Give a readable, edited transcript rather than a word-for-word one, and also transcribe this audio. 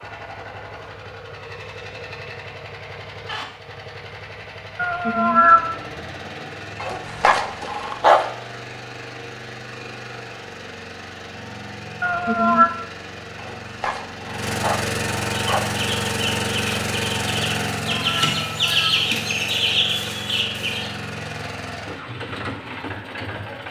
(no speech)